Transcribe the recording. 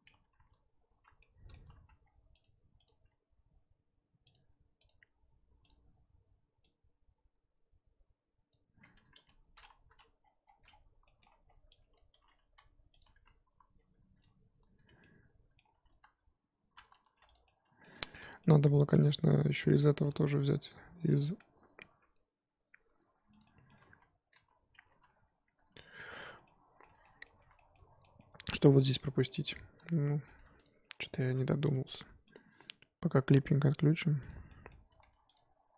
Надо было, конечно, еще из этого тоже взять, из что вот здесь пропустить. Ну, что-то я не додумался. Пока клиппинг отключим.